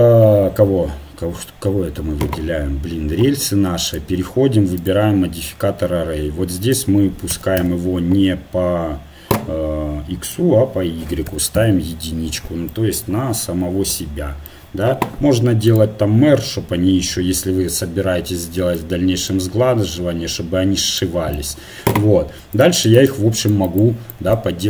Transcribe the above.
Кого это мы выделяем? Блин, рельсы наши. Переходим, выбираем модификатор Array. Вот здесь мы пускаем его не по X, а по Y. Ставим единичку, ну, то есть на самого себя. Да? Можно делать там мерж, чтобы они еще, если вы собираетесь сделать в дальнейшем сглаживание, чтобы они сшивались. Вот. Дальше я их, в общем, могу, да, поделать.